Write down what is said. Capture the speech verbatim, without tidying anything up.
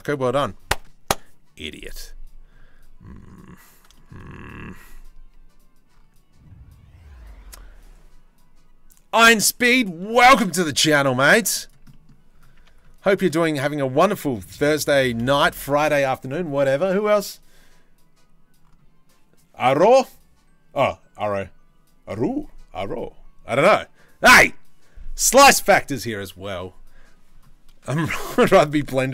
Okay, well done. Idiot. Mm. Mm. Iron Speed, welcome to the channel, mates. Hope you're doing, having a wonderful Thursday night, Friday afternoon, whatever. Who else? Aro? Oh, Aro. Aru? Aro? I don't know. Hey! Slice Factor's here as well. I'm, I'd rather be blended.